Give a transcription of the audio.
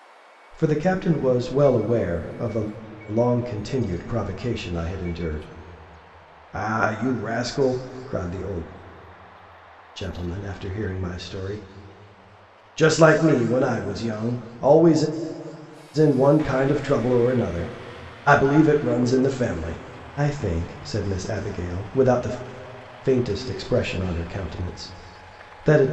For the captain was well aware of the long-continued provocation I had endured. "Ah, you rascal!" cried the old gentleman after hearing my story. "Just like me when I was young, always in one kind of trouble or another. I believe it runs in the family." "I think," said Miss Abigail, without the faintest expression on her countenance, "that